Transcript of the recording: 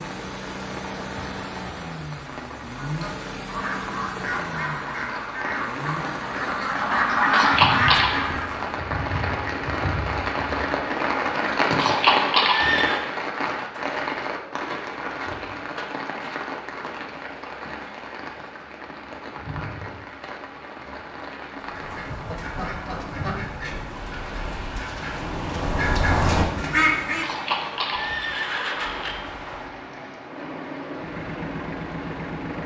(no speech)